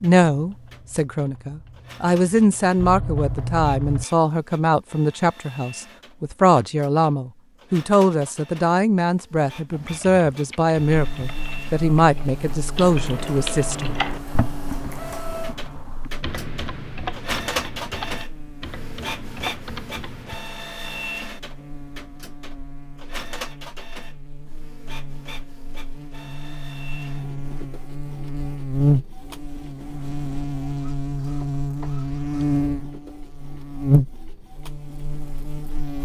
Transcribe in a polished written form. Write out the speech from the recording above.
"No," said Kronika. "I was in San Marco at the time and saw her come out from the chapter house with Fra Girolamo, who told us that the dying man's breath had been preserved as by a miracle, that he might make a disclosure to his sister."